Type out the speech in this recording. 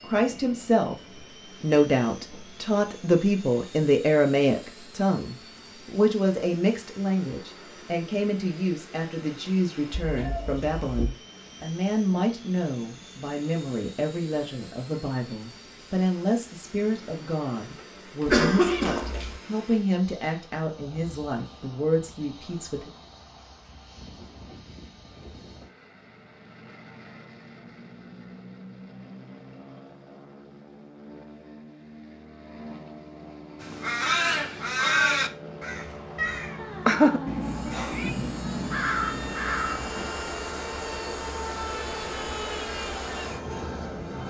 Christ himself, no doubt, taught the people in the Aramaic tongue, which was a mixed language, and came into use after the Jews returned from Babylon. A man might know by memory every letter of the Bible, but unless the Spirit of God were in his heart, helping him to act out in his life the words he repeats with